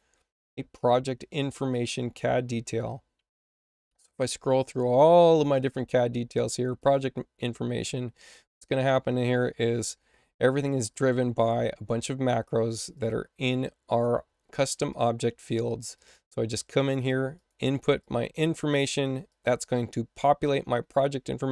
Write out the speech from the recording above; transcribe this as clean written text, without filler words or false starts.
a project information CAD detail. So if I scroll through all of my different CAD details here, project information, what's going to happen in here is everything is driven by a bunch of macros that are in our custom object fields. So I just come in here, input my information, that's going to populate my project information.